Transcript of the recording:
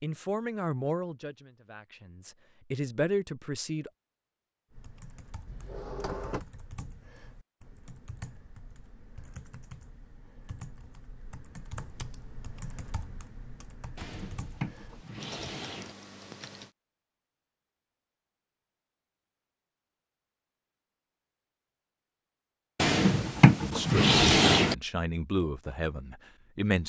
In forming our moral judgment of actions, it is better to proceed. Shining blue of the heaven, immense